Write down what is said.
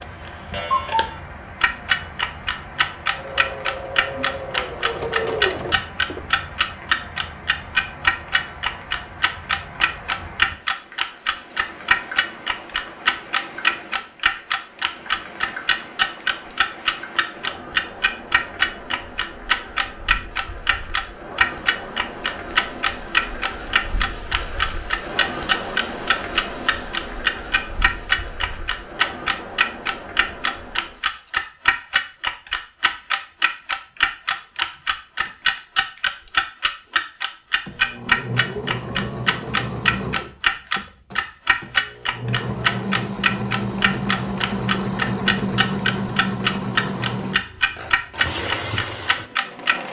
(no speech)